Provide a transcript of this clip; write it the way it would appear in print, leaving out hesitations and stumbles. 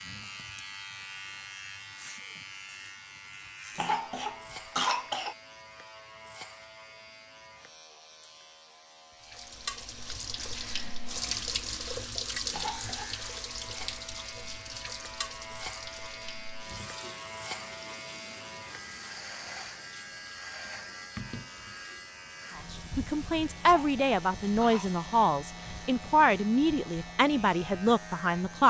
He complained every day about the noise in the halls, inquired immediately if anybody had looked behind the clock.